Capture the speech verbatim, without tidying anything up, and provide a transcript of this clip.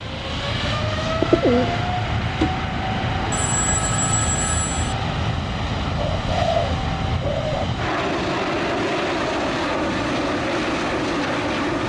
(no speech)